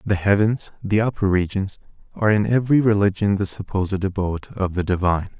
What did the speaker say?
The heavens, the upper regions, are in every religion the supposed abode of the divine.